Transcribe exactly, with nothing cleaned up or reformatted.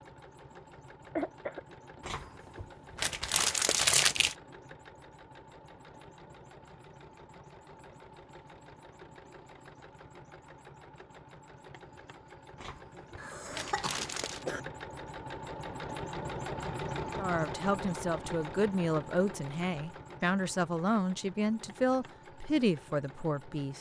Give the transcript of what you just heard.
Carved helped himself to a good meal of oats and hay. Found herself alone, she began to feel pity for the poor beast.